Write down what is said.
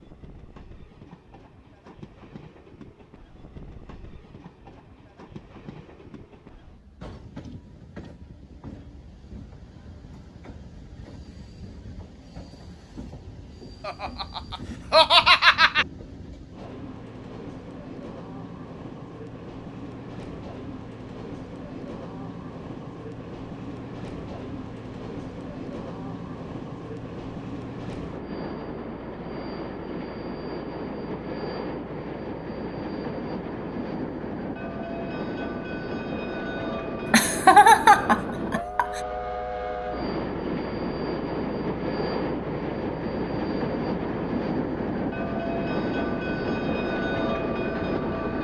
(no speech)